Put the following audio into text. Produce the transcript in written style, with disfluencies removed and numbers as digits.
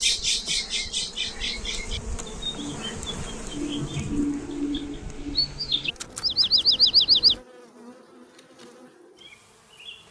(no speech)